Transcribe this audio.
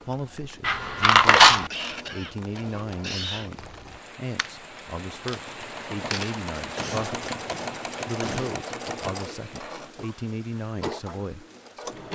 Paula Fischer, June 13, 1889, in Holland. Ants, August 1, 1889, Chicago. Little Toads, August 2, 1889, Savoy.